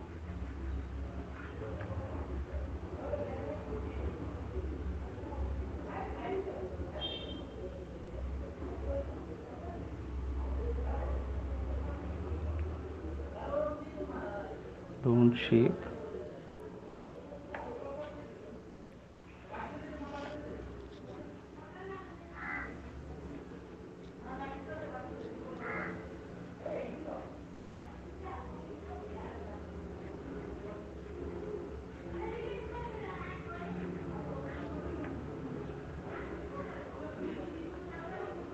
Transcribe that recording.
Balloon shape.